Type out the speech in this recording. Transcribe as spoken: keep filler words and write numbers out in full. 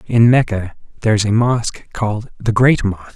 In Mecca, there's a mosque called the Great Mosque.